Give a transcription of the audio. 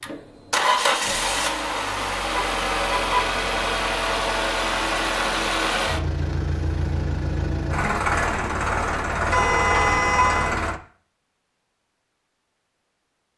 (no speech)